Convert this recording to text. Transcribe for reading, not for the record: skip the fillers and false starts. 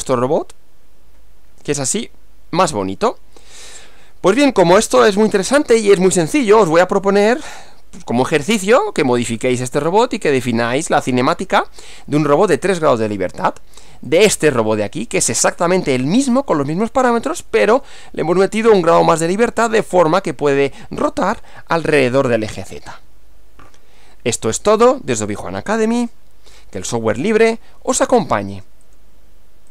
nuestro robot, que es así, más bonito. Pues bien, como esto es muy interesante y es muy sencillo, os voy a proponer como ejercicio que modifiquéis este robot y que defináis la cinemática de un robot de 3 grados de libertad, de este robot de aquí, que es exactamente el mismo, con los mismos parámetros, pero le hemos metido un grado más de libertad de forma que puede rotar alrededor del eje Z. Esto es todo desde Obi-Wan Academy. Que el software libre os acompañe.